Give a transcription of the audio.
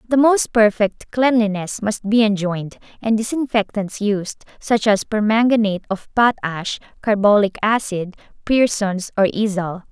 The most perfect cleanliness must be enjoined, and disinfectants used, such as permanganate of potash, carbolic acid, Pearson's or Izal.